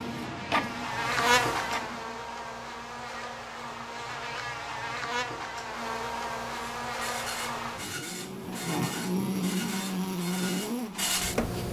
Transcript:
(no speech)